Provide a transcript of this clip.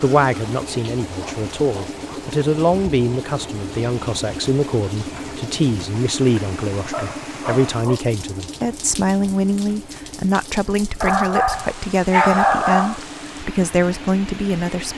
The wag had not seen any water at all, but it had long been the custom of the young Cossacks in the cordon to tease and mislead Uncle Eroshka every time he came to them. Said, smiling winningly, and not troubling to bring her lips quite together again at the end, because there was going to be another